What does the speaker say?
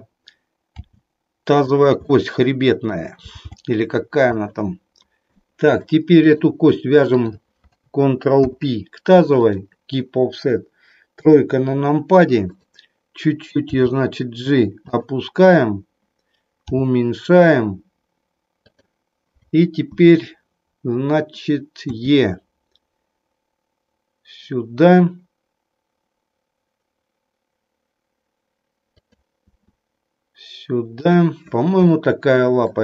тазовая кость хребетная. Или какая она там. Так, теперь эту кость вяжем Ctrl-P к тазовой. Keep Offset. Тройка на нампаде. Чуть-чуть ее, значит, G опускаем. Уменьшаем. И теперь, значит, E. Сюда. Сюда. По-моему, такая лапа.